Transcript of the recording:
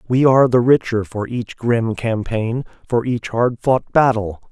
We are the richer for each grim campaign, for each hard-fought battle.